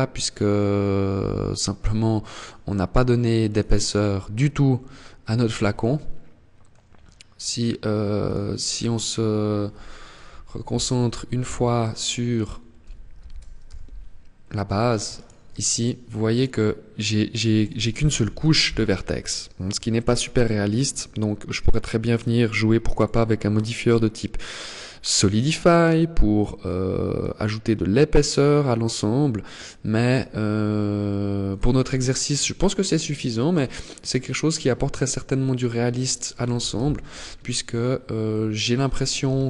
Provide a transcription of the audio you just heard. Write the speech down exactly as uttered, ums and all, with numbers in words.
puisque euh, simplement on n'a pas donné d'épaisseur du tout à notre flacon. Si, euh, si on se reconcentre une fois sur la base, ici, vous voyez que j'ai qu'une seule couche de vertex, ce qui n'est pas super réaliste, donc je pourrais très bien venir jouer, pourquoi pas, avec un modifieur de type Solidify pour euh, ajouter de l'épaisseur à l'ensemble, mais euh, pour notre exercice, je pense que c'est suffisant, mais c'est quelque chose qui apporte très certainement du réaliste à l'ensemble, puisque euh, j'ai l'impression